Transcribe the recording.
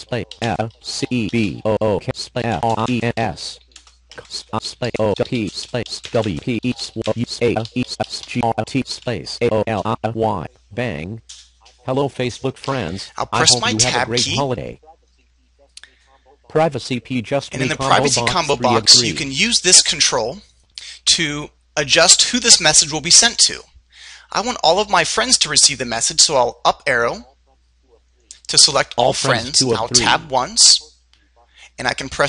Splay LCBOOK Splay LENS Splay OP space WP SGRT space AOLY bang. Hello Facebook friends. I'll press my tab key. Holiday. Privacy P just and in the privacy combo box you can use this control to adjust who this message will be sent to. I want all of my friends to receive the message, so I'll up arrow to select all friends. I'll tab once, and I can press